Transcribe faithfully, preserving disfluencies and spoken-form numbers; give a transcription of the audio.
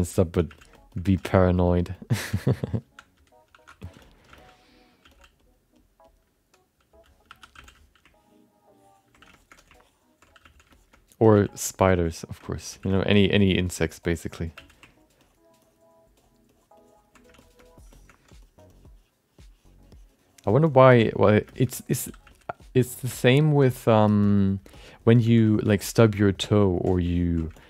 Stop but be paranoid. Or spiders, of course. You know, any any insects basically. I wonder why. Well, it's it's it's the same with um when you like stub your toe or you